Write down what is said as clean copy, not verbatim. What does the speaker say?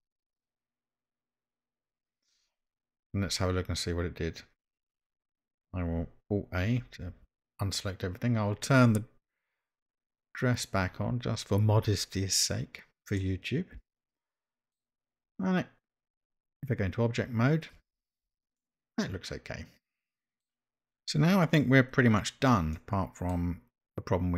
And let's have a look and see what it did. I will Alt-A to unselect everything. I'll turn the dress back on just for modesty's sake for YouTube. And if I go into object mode, that looks okay. So now I think we're pretty much done, apart from the problem